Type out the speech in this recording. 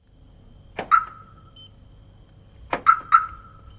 (no speech)